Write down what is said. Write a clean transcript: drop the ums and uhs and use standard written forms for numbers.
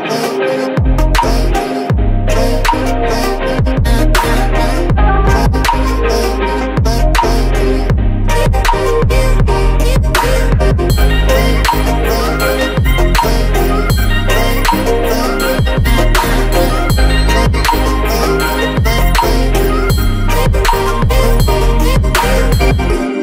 (no speech)